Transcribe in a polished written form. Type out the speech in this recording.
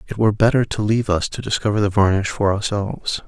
it were better to leave us to discover the varnish for ourselves.